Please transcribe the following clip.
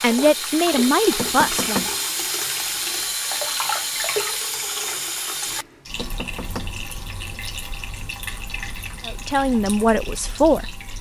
and yet made a mighty fuss when... telling them what it was for.